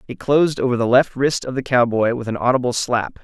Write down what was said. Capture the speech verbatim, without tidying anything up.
It closed over the left wrist of the cowboy with an audible slap.